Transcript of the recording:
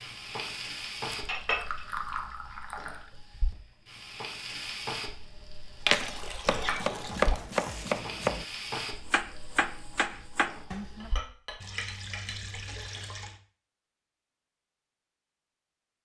(no speech)